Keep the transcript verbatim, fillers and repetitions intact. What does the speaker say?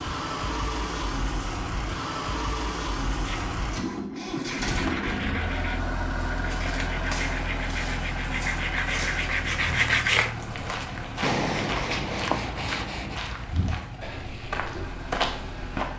(no speech)